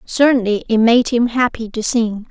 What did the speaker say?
Certainly, it made him happy to sing.